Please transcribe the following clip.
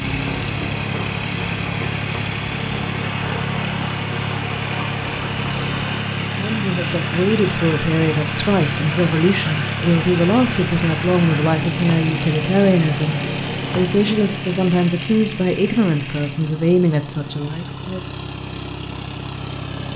Ending of this really cruel period of strife and revolution will be the loss we put up long with the right of Khmer utilitarianism. The socialists are sometimes accused by ignorant persons of aiming at such a life cause.